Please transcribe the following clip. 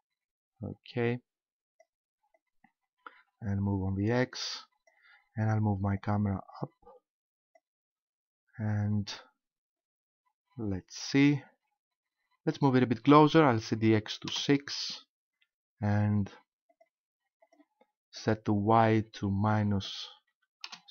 Okay, and move on the X, and I'll move my camera up, and let's see, let's move it a bit closer. I'll set the X to 6 and set the Y to